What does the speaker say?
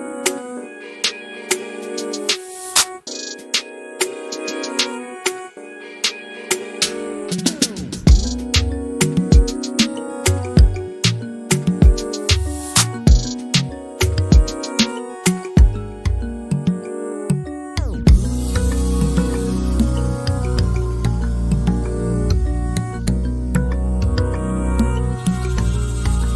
(no speech)